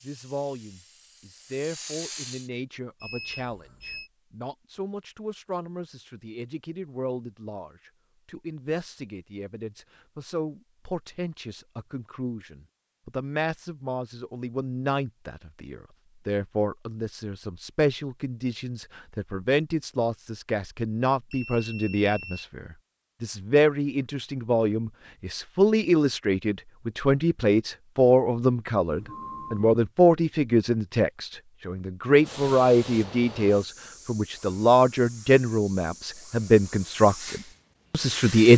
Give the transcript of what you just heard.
This volume is therefore in the nature of a challenge, not so much to astronomers as to the educated world at large, to investigate the evidence for so portentous a conclusion. But the mass of Mars is only 1/9 that of the Earth. Therefore, unless there are some special conditions that prevent its loss, this gas cannot be present in the atmosphere. This very interesting volume is fully illustrated with 20 plates, 4 of them colored, and more than 40 figures in the text, showing the great variety of details from which the larger general maps have been constructed. This is for the